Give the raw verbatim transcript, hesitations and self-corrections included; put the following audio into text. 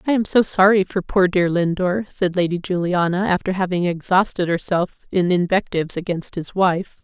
"I am so sorry for poor dear Lindor," said Lady Juliana, after having exhausted herself in invectives against his wife.